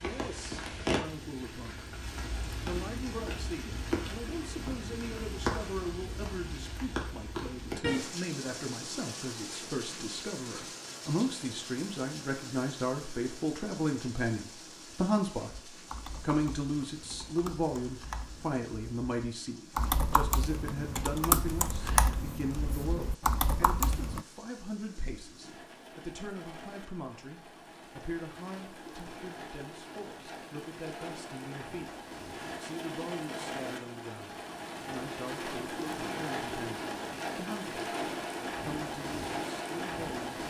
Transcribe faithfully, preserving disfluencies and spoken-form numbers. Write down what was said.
Yes, Uncle Lupin. The riding Roxy, and I don't suppose any other discoverer will ever dispute my claim to name it after myself as its first discoverer. Amongst these streams, I recognized our faithful traveling companion, the Hansbach, coming to lose its little volume quietly in the mighty sea, just as if it had done nothing else at the beginning of the world. At a distance of five hundred paces, at the turn of a high promontory, appeared a high, tufted, dense forest. Look at that dust under your feet. See the bones scattered on the ground. And I dark faithful companion, the Hansbach, coming to lose its little volume